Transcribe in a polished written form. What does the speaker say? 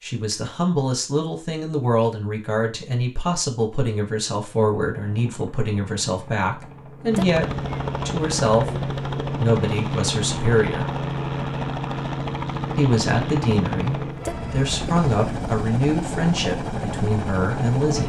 She was the humblest little thing in the world in regard to any possible putting of herself forward or needful putting of herself back, and yet, to herself, nobody was her superior. He was at the deanery. There sprung up a renewed friendship between her and Lizzie.